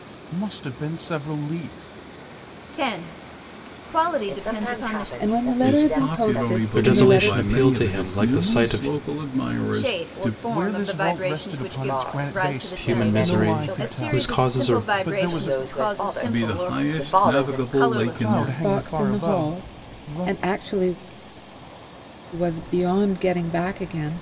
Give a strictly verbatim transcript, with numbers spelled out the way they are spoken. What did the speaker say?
Must have been several leagues. Ten. Quality it depends upon the... And when the letter is posted, or does a letter appeal to him, like the sight of shape or form of the vibrations which give rise to the human misery, whose causes are... But there was a cause to be the highest navigable lake in the box in the hall, and actually was beyond getting back again.